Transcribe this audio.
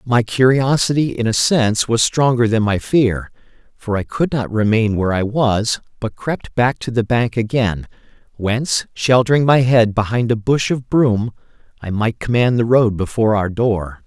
My curiosity, in a sense, was stronger than my fear, for I could not remain where I was, but crept back to the bank again, whence, sheltering my head behind a bush of broom, I might command the road before our door.